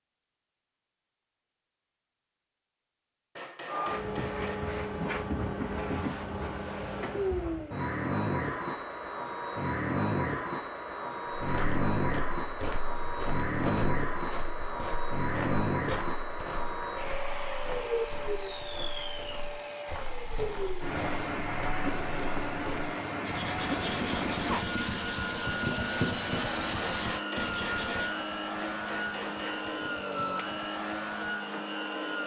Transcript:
(no speech)